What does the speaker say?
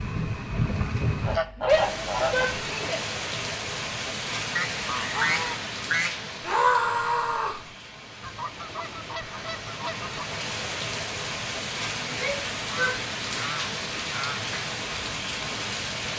(no speech)